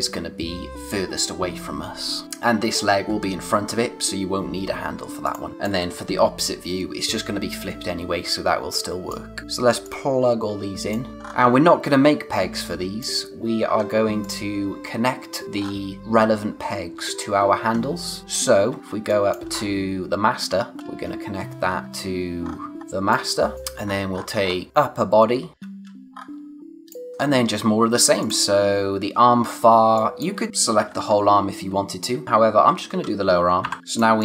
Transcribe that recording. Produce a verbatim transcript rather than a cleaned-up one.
is going to be furthest away from us. And this leg will be in front of it, so you won't need a handle for that one. And then for the opposite view, it's just going to be flipped anyway, so that will still work. So let's plug all these in. And we're not going to make pegs for these. We are going to connect the relevant pegs to our handles. So if we go up to the master, we're going to connect that to the master, and then we'll take upper body, and then just more of the same. So the arm far, you could select the whole arm if you wanted to. However, I'm just going to do the lower arm. So now we